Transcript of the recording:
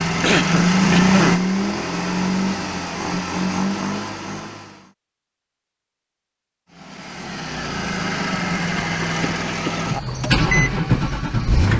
(no speech)